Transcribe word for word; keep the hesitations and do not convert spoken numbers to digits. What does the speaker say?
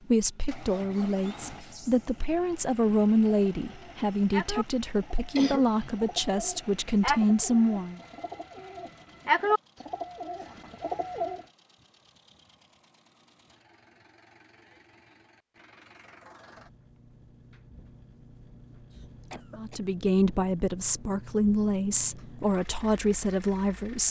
Miss Pictor relates that the parents of a Roman lady, having detected her picking the lock of a chest which contained some wine, not to be gained by a bit of sparkling lace or a tawdry set of liveries,